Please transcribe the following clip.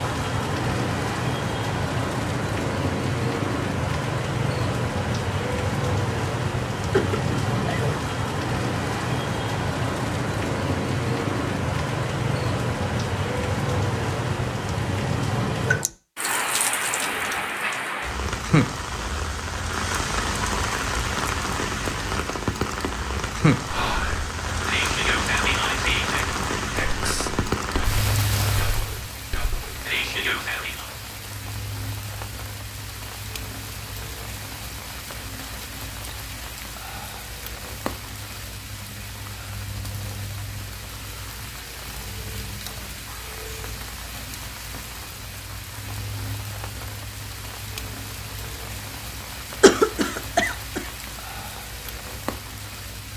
(no speech)